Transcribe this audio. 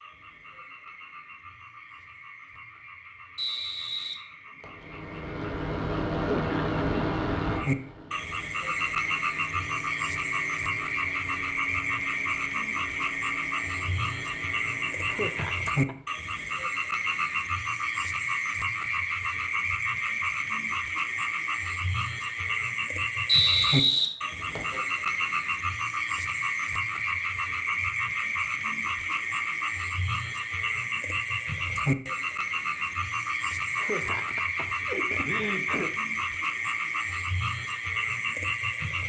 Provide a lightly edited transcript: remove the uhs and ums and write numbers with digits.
(no speech)